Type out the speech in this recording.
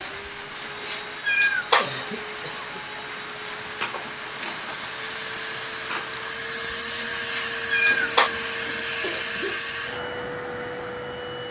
(no speech)